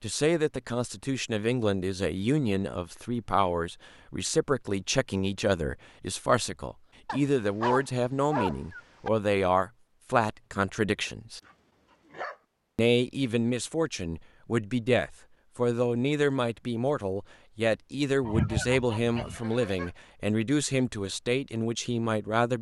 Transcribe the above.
To say that the Constitution of England is a union of three powers reciprocally checking each other is farcical. Either the words have no meaning, or they are flat contradictions. Nay, even misfortune would be death, for though neither might be mortal, yet either would disable him from living, and reduce him to a state in which he might rather